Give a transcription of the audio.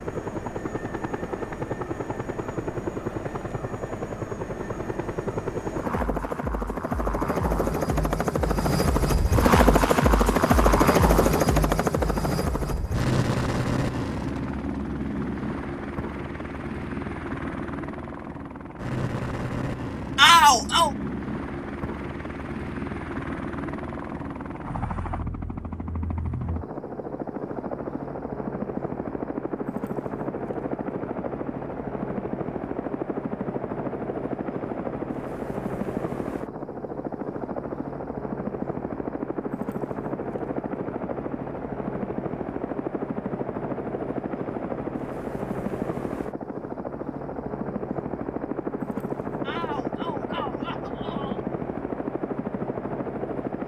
(no speech)